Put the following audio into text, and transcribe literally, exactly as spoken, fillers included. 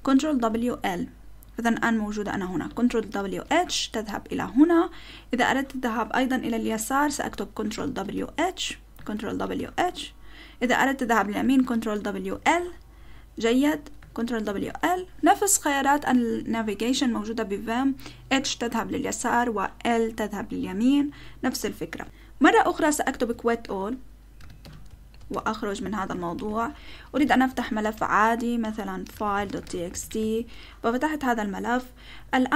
كنترول دبليو إل. إذا الآن موجودة أنا هنا. كنترول دبليو إتش تذهب إلى هنا. إذا أردت الذهاب أيضا إلى اليسار سأكتب كنترول دبليو إتش، كنترول دبليو إتش. إذا أردت الذهاب لليمين كنترول دبليو إل. جيد، كنترول دبليو إل. نفس خيارات النافيجيشن موجودة بفيم، إتش تذهب لليسار و إل تذهب لليمين، نفس الفكرة. مرة أخرى سأكتب كويت أول وأخرج من هذا الموضوع. أريد أن أفتح ملف عادي مثلا file.txt، وفتحت هذا الملف. الآن